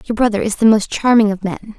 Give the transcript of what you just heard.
Your brother is the most charming of men.